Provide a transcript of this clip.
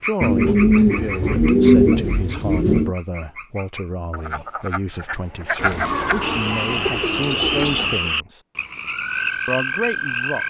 Raleigh said to his half-brother Walter Raleigh, a youth of 23, "This may have seen strange things. There are great rocks